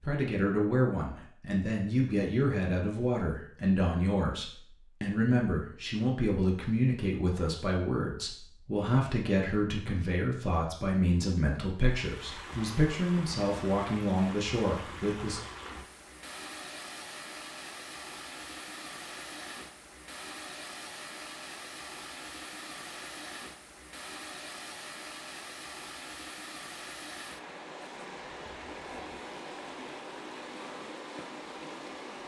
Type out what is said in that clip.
Try to get her to wear one, and then you get your head out of water and don yours. And remember, she won't be able to communicate with us by words. We'll have to get her to convey her thoughts by means of mental pictures. He's picturing himself walking along the shore with this.